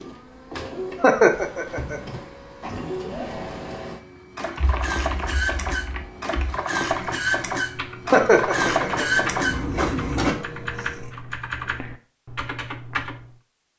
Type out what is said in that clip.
(no speech)